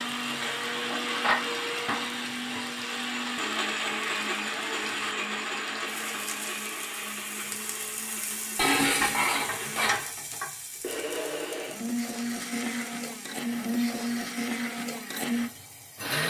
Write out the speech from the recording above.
(no speech)